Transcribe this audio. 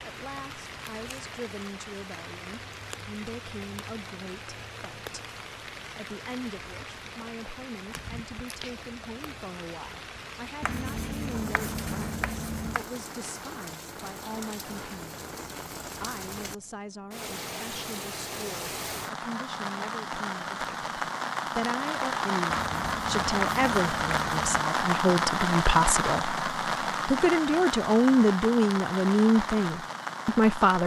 At last I was driven into rebellion, and there came a great fight, at the end of which my opponent had to be taken home for a while. I had not only no friends, but was despised by all my companions. I was a Sizar of fashionable school, a condition never came before. That I or anyone should tell everything of myself I hold to be impossible. Who could endure to own the doing of a mean thing? My father